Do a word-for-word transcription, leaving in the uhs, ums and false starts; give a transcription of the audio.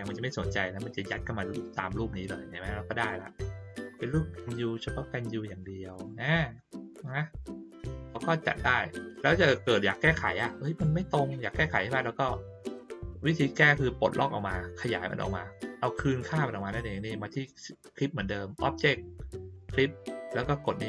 มันจะไม่สนใจนะมันจะยัดเข้ามาตามรูปนี้เลยเห็นไหมเราก็ได้ละเป็นรูปแฟนยูเฉพาะแฟนยูอย่างเดียวนะนะเราก็จัดได้แล้วจะเกิดอยากแก้ไขอ่ะเฮ้ยมันไม่ตรงอยากแก้ไขใช่ไหมแล้วก็วิธีแก้คือปลดล็อกออกมาขยายมันออกมาเอาคืนค่ามันออกมาได้เองนี่มาที่คลิปเหมือนเดิม Object คลิปแล้วก็กด